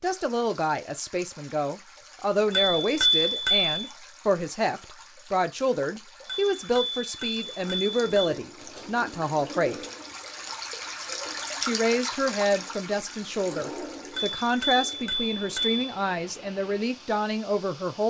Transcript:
Just a little guy as spacemen go. Although narrow-waisted and, for his heft, broad-shouldered, he was built for speed and maneuverability, not to haul freight. She raised her head from desk and shoulder. The contrast between her streaming eyes and the relief dawning over her whole